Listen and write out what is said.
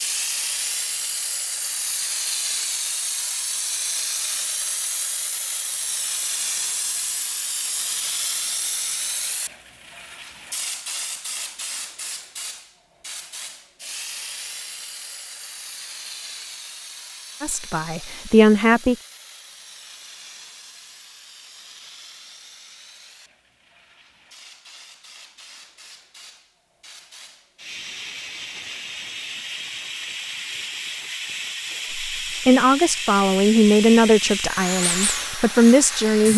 By the unhappy In August following, he made another trip to Ireland, but from this journey